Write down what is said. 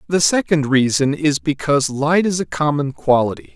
The second reason is because light is a common quality.